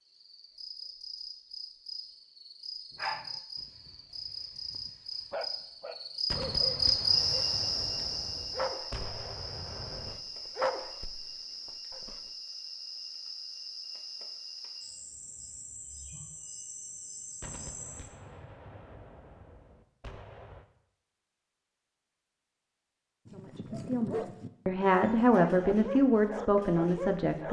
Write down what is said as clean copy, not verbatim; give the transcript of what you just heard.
There had, however, been a few words spoken on the subject.